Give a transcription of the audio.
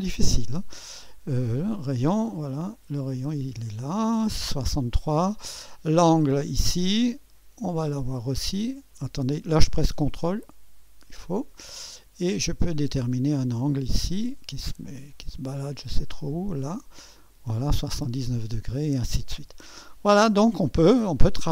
difficile. Hein. Le rayon, voilà, le rayon il est là, 63. L'angle ici, on va l'avoir aussi. Attendez, là je presse CTRL, il faut. Et je peux déterminer un angle ici, qui se balade je sais trop où, là. Voilà, 79 degrés et ainsi de suite. Voilà, donc on peut travailler.